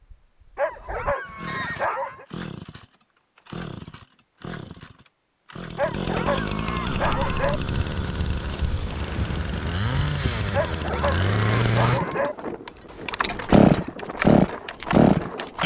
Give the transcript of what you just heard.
(no speech)